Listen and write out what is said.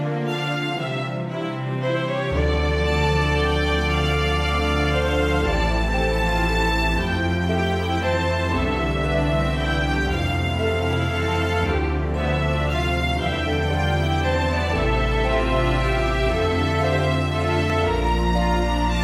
(no speech)